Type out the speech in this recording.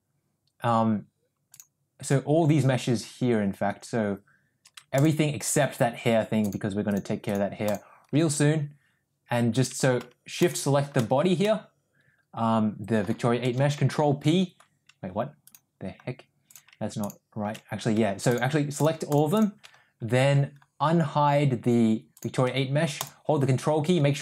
So all these meshes here, in fact, so everything except that hair thing, because we're going to take care of that hair real soon. And just so shift select the body here, the Victoria 8 mesh, Control P. Wait, what the heck? That's not right. Actually, yeah. So actually select all of them, then unhide the Victoria 8 mesh, hold the Control key, make sure